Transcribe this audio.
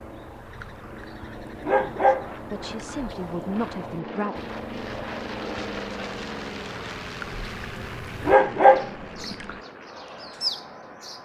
But she simply would not have been grabbed.